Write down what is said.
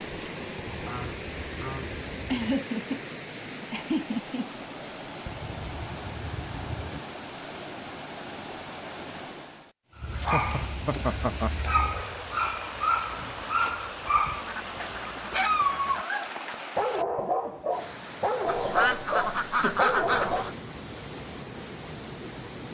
Ah, ah,